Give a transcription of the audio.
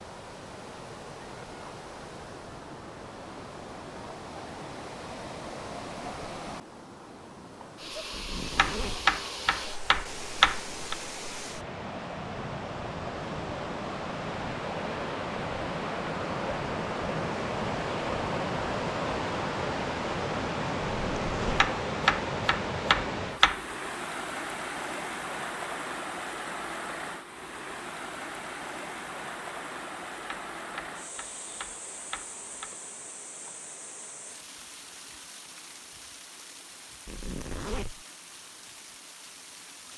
(no speech)